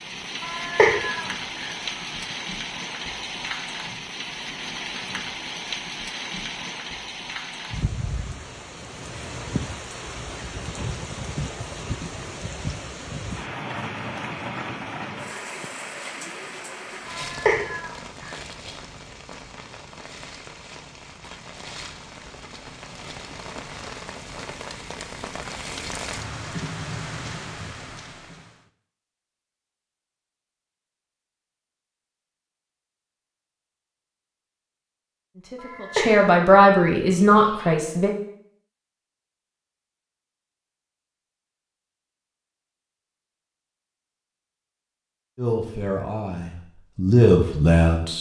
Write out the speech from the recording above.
Typical chair by bribery is not Christ's victory. Ill fair I, live, lads.